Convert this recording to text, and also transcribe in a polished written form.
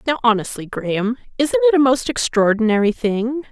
Now honestly, Graham, isn't it a most extraordinary thing